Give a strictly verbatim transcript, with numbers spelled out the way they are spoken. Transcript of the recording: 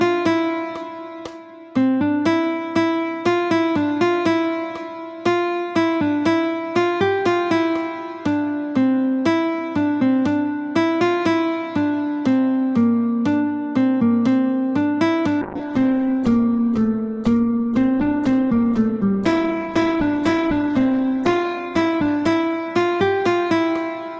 (no speech)